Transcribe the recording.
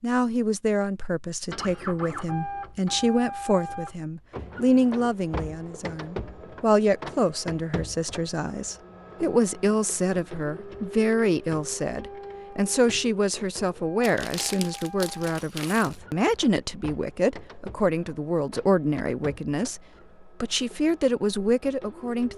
Now he was there on purpose to take her with him, and she went forth with him, leaning lovingly on his arm, while yet close under her sister's eyes. It was ill said of her, very ill said, and so she was herself aware as soon as the words were out of her mouth. Imagine it to be wicked, according to the world's ordinary wickedness, but she feared that it was wicked according to